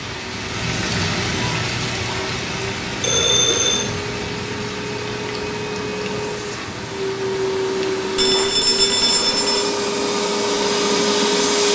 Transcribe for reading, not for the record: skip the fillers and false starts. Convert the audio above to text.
(no speech)